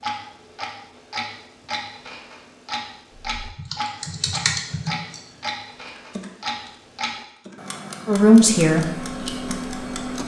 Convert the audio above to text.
Her room's here.